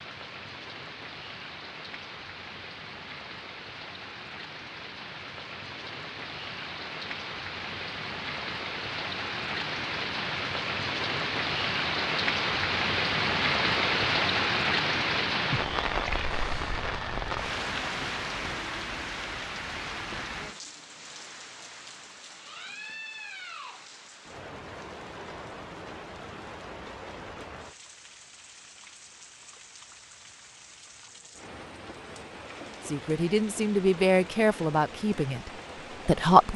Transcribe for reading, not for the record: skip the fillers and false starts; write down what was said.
Secret, he didn't seem to be very careful about keeping it. That Hop